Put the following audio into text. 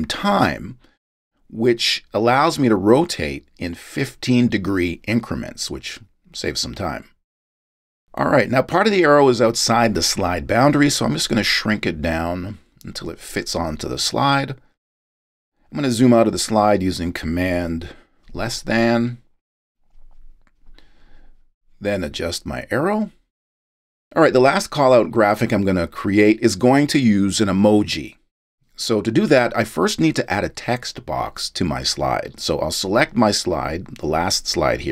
time, which allows me to rotate in 15-degree increments, which saves some time. All right, now part of the arrow is outside the slide boundary, so I'm just going to shrink it down until it fits onto the slide. I'm going to zoom out of the slide using Command less than, then adjust my arrow. All right, the last callout graphic I'm going to create is going to use an emoji. So to do that, I first need to add a text box to my slide. So I'll select my slide, the last slide here,